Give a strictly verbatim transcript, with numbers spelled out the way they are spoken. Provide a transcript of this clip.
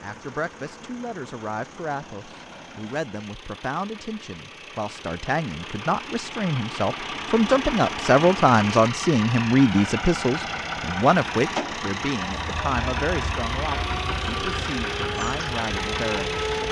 After breakfast, two letters arrived for Athos, who read them with profound attention, whilst D'Artagnan could not restrain himself from jumping up several times on seeing him read these epistles, in one of which, there being at the time a very strong light, he perceived the fine writing of Aramis.